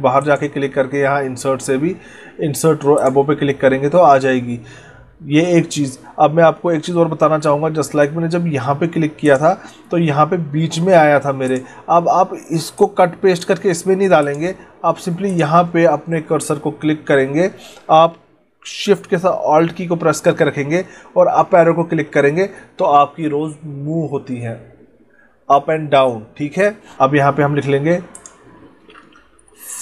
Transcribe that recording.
बाहर जाके क्लिक करके यहाँ इंसर्ट से भी इंसर्ट रो अबव पे क्लिक करेंगे तो आ जाएगी। ये एक चीज़। अब मैं आपको एक चीज़ और बताना चाहूँगा, जस्ट लाइक मैंने जब यहाँ पे क्लिक किया था तो यहाँ पे बीच में आया था मेरे। अब आप इसको कट पेस्ट करके इसमें नहीं डालेंगे, आप सिंपली यहाँ पे अपने कर्सर को क्लिक करेंगे, आप शिफ्ट के साथ ऑल्ट की को प्रेस करके रखेंगे और अप एरो को क्लिक करेंगे तो आपकी रोज़ मूव होती हैं अप एंड डाउन, ठीक है। अब यहाँ पे हम लिख लेंगे